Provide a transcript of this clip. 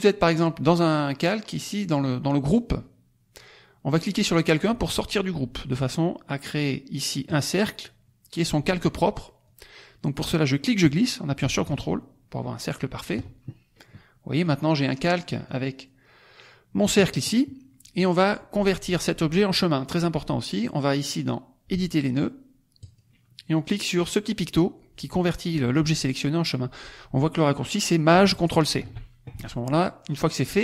Vous êtes par exemple dans un calque, ici, dans le groupe. On va cliquer sur le calque 1 pour sortir du groupe, de façon à créer ici un cercle, qui est son calque propre. Donc pour cela, je clique, je glisse, en appuyant sur CTRL, pour avoir un cercle parfait. Vous voyez, maintenant j'ai un calque avec mon cercle ici, et on va convertir cet objet en chemin. Très important aussi, on va ici dans éditer les nœuds, et on clique sur ce petit picto qui convertit l'objet sélectionné en chemin. On voit que le raccourci c'est Maj CTRL-C. À ce moment-là, une fois que c'est fait,